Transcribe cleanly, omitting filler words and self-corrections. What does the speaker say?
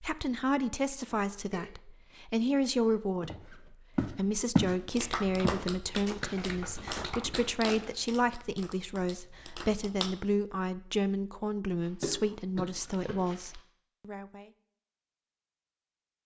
Captain Hardy testifies to that. And here is your reward." And Mrs. Joe kissed Mary with a maternal tenderness which betrayed that she liked the English rose better than the blue-eyed German corn bloom, sweet and modest though it was. Railway.